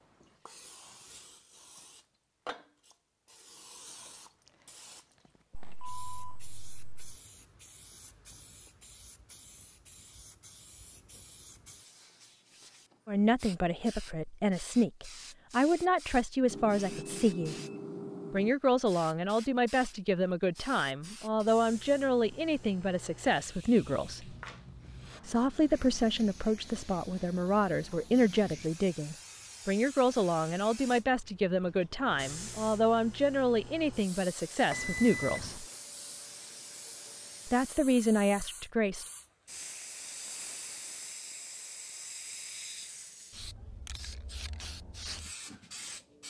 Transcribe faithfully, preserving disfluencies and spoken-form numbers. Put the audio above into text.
You are nothing but a hypocrite and a sneak. I would not trust you as far as I could see you. Bring your girls along, and I'll do my best to give them a good time, although I'm generally anything but a success with new girls. Softly the procession approached the spot where their marauders were energetically digging. Bring your girls along, and I'll do my best to give them a good time, although I'm generally anything but a success with new girls. That's the reason I asked Grace.